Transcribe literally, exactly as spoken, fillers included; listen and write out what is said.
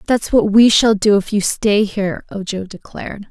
That's what we shall do if you stay here, Ojo declared.